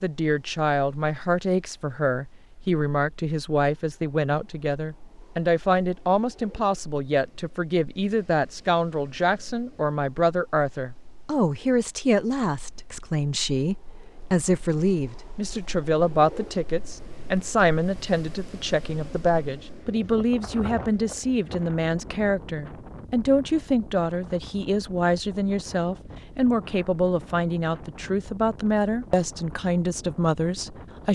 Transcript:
"The dear child, my heart aches for her," he remarked to his wife as they went out together, "and I find it almost impossible yet to forgive either that scoundrel Jackson or my brother Arthur." "Oh, here is tea at last!" exclaimed she, as if relieved. "Mr. Travilla bought the tickets, and Simon attended to the checking of the baggage. But he believes you have been deceived in the man's character. And don't you think, daughter, that he is wiser than yourself, and more capable of finding out the truth about the matter?" "Best and kindest of mothers, I